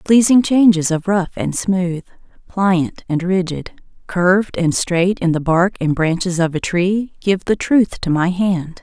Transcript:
pleasing changes of rough and smooth, pliant and rigid, curved and straight in the bark and branches of a tree, give the truth to my hand.